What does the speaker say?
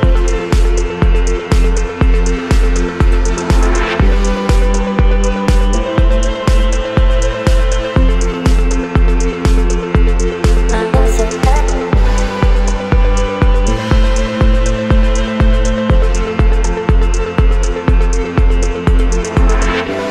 (no speech)